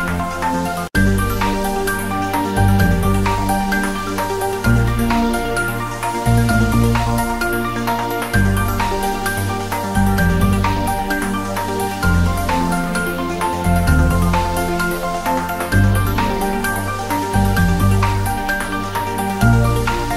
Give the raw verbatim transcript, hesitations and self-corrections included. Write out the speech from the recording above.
(no speech)